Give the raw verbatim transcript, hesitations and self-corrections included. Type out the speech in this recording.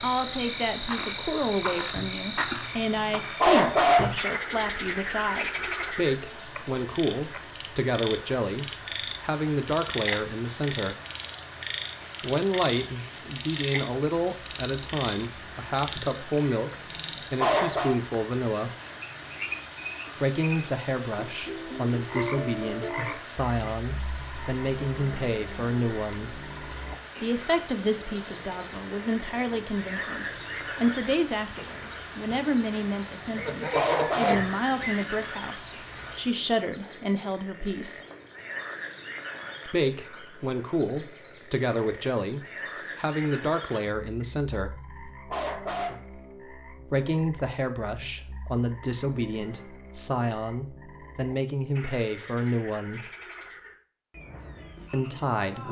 I'll take that piece of coral away from you, and I, I shall slap you besides. Cake, when cool, together with jelly, having the dark layer in the center. When light, beat in a little at a time, a half cupful milk and a teaspoonful vanilla. Breaking the hairbrush on the disobedient scion and making him pay for a new one. The effect of this piece of dogma was entirely convincing, and for days afterward, whenever Minnie met the Simpsons, even a mile from the brick house, she shuddered and held her peace. Bake, when cool, together with jelly, having the dark layer in the center. Breaking the hairbrush on the disobedient scion, then making him pay for a new one. And tied